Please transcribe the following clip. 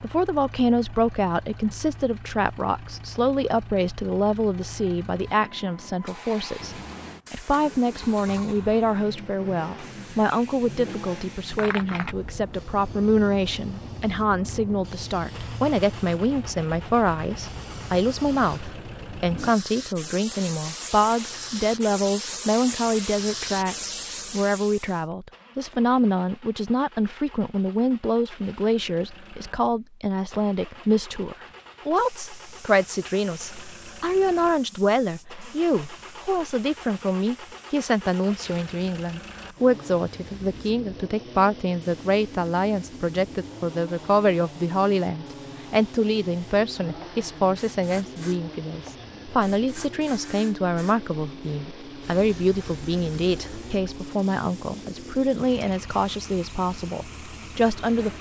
Before the volcanoes broke out, it consisted of trap rocks, slowly upraised to the level of the sea by the action of the central forces. At 5 next morning we bade our host farewell, my uncle with difficulty persuading him to accept a proper remuneration, and Hans signalled to start. "When I get my wings and my 4 eyes, I lose my mouth, and can't eat or drink anymore." Bogs, dead levels, melancholy desert tracts, wherever we travelled. This phenomenon, which is not unfrequent when the wind blows from the glaciers, is called in Icelandic mistur. "What!" cried Citrinus. "Are you an Orange dweller? You, who are so different from me?" "He sent a nuncio into England, who exhorted the king to take part in the great alliance projected for the recovery of the Holy Land, and to lead in person his forces against the infidels." Finally, Citrinus came to a remarkable being. A very beautiful being indeed. Case before my uncle, as prudently and as cautiously as possible. Just under the